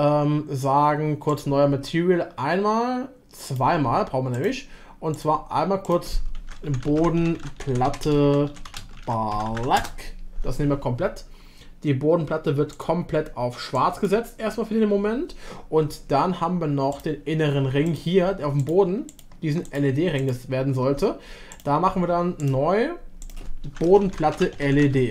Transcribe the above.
sagen kurz neuer Material zweimal brauchen wir nämlich. Und zwar einmal kurz Bodenplatte Black. Das nehmen wir komplett. Die Bodenplatte wird komplett auf schwarz gesetzt, erstmal für den Moment. Und dann haben wir noch den inneren Ring hier auf dem Boden. Diesen LED-Ring, das werden sollte. Da machen wir dann neu Bodenplatte LED.